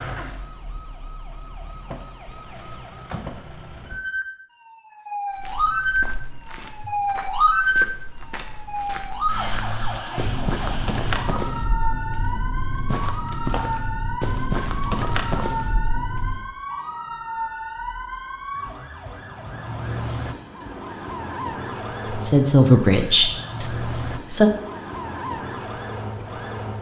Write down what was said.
Said Silverbridge. So